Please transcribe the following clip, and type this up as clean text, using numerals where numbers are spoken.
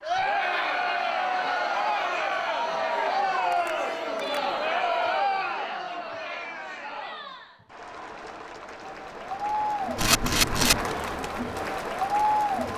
(no speech)